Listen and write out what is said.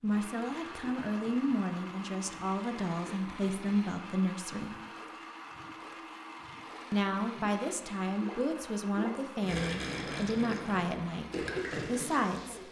Marcella had come early in the morning and dressed all the dolls and placed them about the nursery. Now, by this time, Boots was one of the family and did not cry at night. Besides,